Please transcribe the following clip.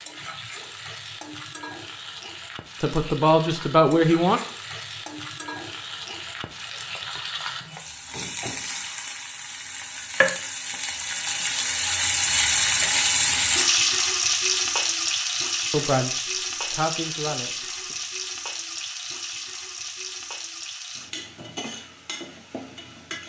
to put the ball just about where he wants. Sobrang tough to run it.